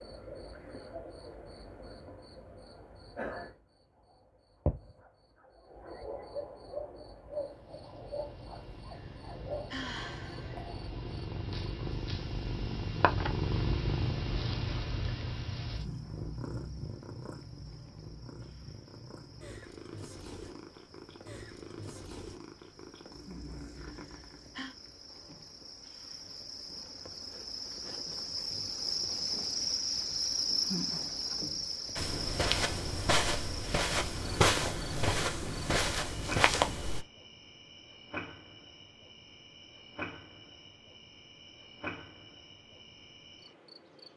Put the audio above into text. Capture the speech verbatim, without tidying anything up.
(no speech)